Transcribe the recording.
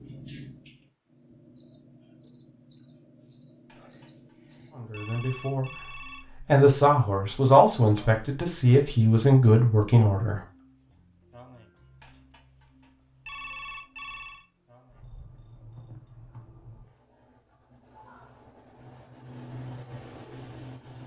Longer than before. And the Sawhorse was also inspected to see if he was in good working order.